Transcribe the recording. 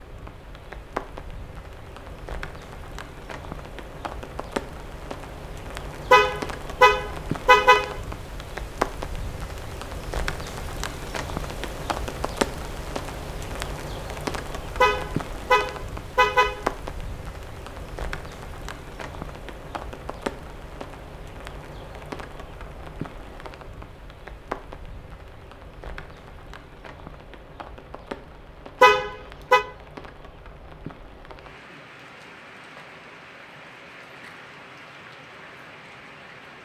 (no speech)